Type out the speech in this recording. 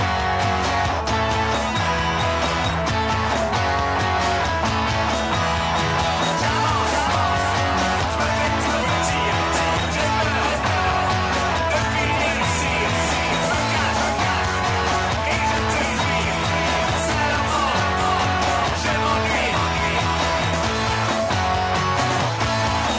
(no speech)